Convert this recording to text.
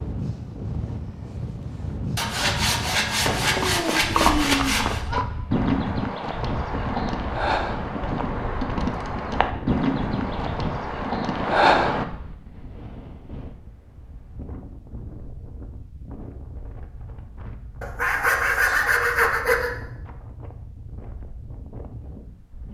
(no speech)